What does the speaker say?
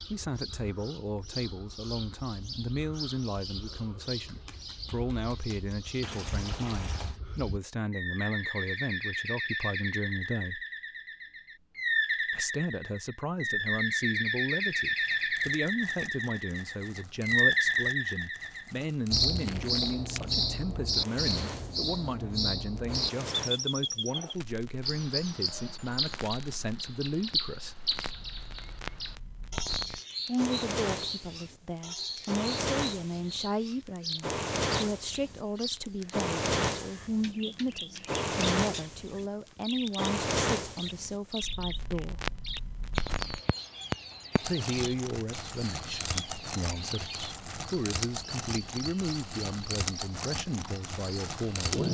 We sat at table, or tables, a long time, and the meal was enlivened with conversation, for all now appeared in a cheerful frame of mind, notwithstanding the melancholy event which had occupied them during the day. I stared at her, surprised at her unseasonable levity, but the only effect of my doing so was a general explosion, men and women joining in such a tempest of merriment that one might have imagined they had just heard the most wonderful joke ever invented since man acquired the sense of the ludicrous. Only the doorkeeper lived there, an old soldier named Shahi Ibrahim, who had strict orders to be very careful whom he admitted, and never to allow anyone to sit on the sofas by the door. "To hear your explanation," he answered, "for it has completely removed the unpleasant impression caused by your former words.